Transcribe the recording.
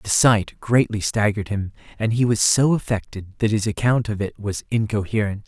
The sight greatly staggered him, and he was so affected that his account of it was incoherent.